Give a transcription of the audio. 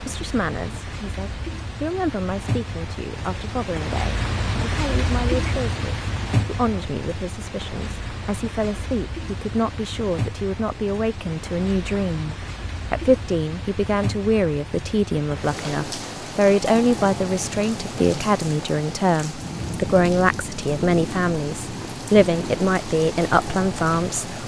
Mistress Manners, he said, you remember my speaking to you after Fotheringay, and Kelly is my Lord Shrewsbury, who honoured me with his suspicions. As he fell asleep, he could not be sure that he would not be awakened to a new dream. At 15, he began to weary of the tedium of Luckenough, varied only by the restraint of the academy during term, the growing laxity of many families, living, it might be, in upland farms,